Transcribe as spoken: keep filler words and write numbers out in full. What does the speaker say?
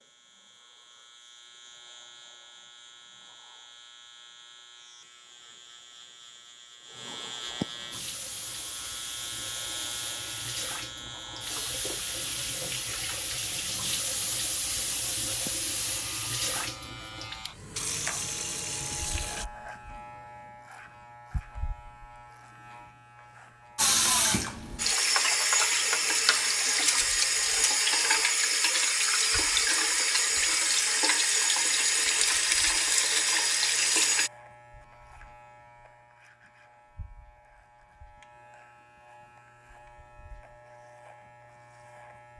(no speech)